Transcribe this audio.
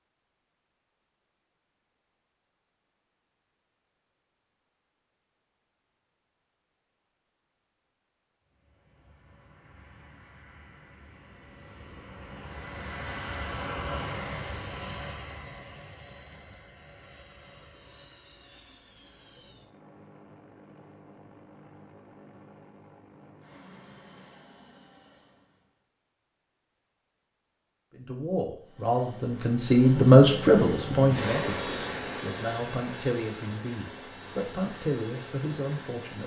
into war, rather than concede the most frivolous point of ethics, was now punctilious indeed, but punctilious for his unfortunate